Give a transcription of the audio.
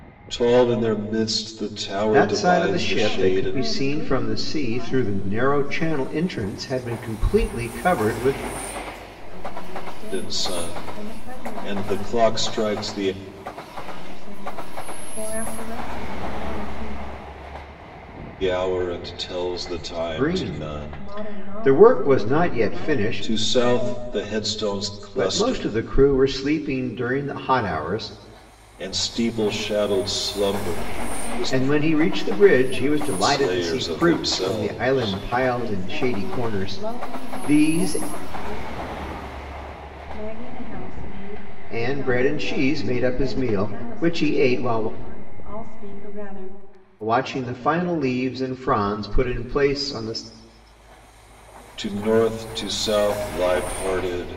Tall in their midst the tower that side of the ship that could be seen from the sea through the narrow channel entrance had been completely covered with sun, and the clock strikes the hour and tells the time to none. The work was not yet finished. To south the headstones clustered, but most of the crew were sleeping during the hot hours, and steeple-shadowed slumber. And when he reached the bridge, he was delighted to see fruits from the island piled in shady corners. These and bread and cheese made up his meal, which he ate while watching the final leaves and fronds put in place on the... To north, to south, light-hearted,